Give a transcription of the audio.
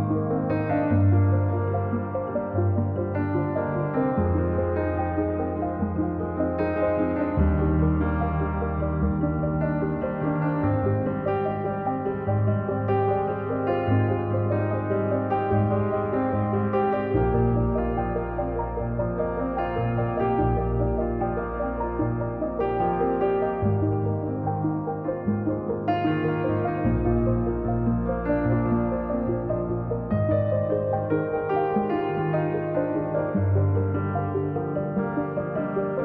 (no speech)